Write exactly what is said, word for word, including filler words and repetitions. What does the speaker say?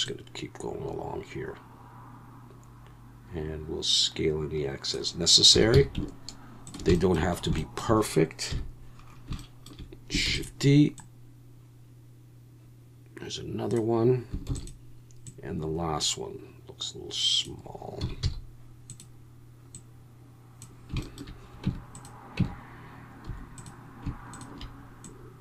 Just going to keep going along here, and we'll scale in the X as necessary. They don't have to be perfect. Shift D. There's another one, and the last one looks a little small.